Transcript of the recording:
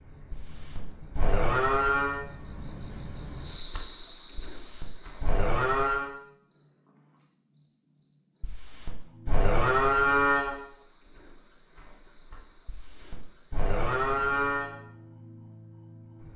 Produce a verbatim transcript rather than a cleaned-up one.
(no speech)